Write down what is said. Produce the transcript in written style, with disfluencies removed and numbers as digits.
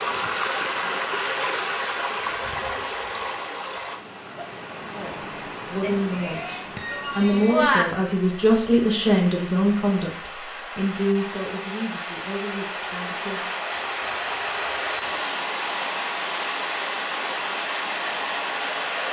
Was enraged, and the more so as he was justly ashamed of his own conduct in being so egregiously overreached by the children.